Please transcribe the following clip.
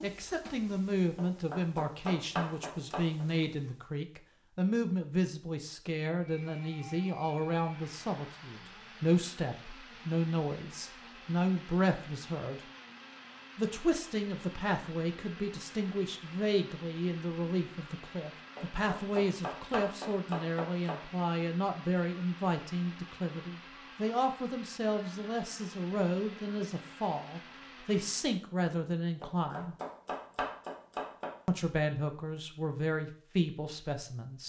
Accepting the movement of embarkation which was being made in the creek, a movement visibly scared and uneasy all around was solitude. No step, no noise, no breath was heard. The twisting of the pathway could be distinguished vaguely in the relief of the cliff. The pathways of cliffs ordinarily imply a not very inviting declivity. They offer themselves less as a road than as a fall. They sink rather than incline. Contraband hookers were very feeble specimens.